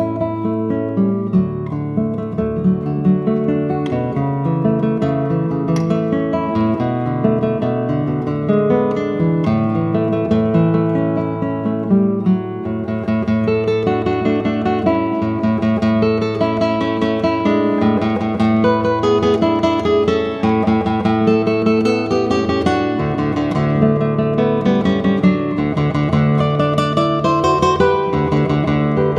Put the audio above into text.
(no speech)